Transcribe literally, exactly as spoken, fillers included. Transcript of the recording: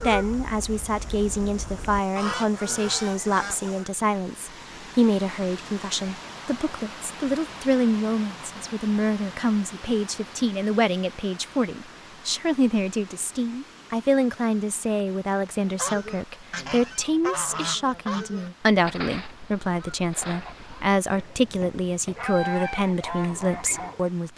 Then, as we sat gazing into the fire and conversation was lapsing into silence, he made a hurried confession. The booklets, the little thrilling romances where the murder comes at page fifteen and the wedding at page forty. Surely they're due to steam. I feel inclined to say, with Alexander Selkirk, their tameness is shocking to me. Undoubtedly, replied the Chancellor, as articulately as he could with a pen between his lips. Warden was